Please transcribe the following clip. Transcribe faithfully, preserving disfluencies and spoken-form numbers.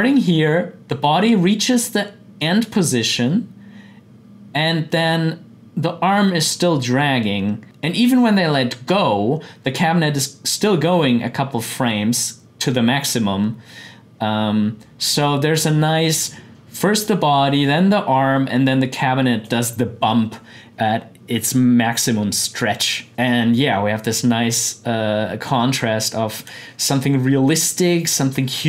Starting here, the body reaches the end position, and then the arm is still dragging. And even when they let go, the cabinet is still going a couple frames to the maximum. Um, so there's a nice, first the body, then the arm, and then the cabinet does the bump at its maximum stretch. And yeah, we have this nice uh, contrast of something realistic, something human.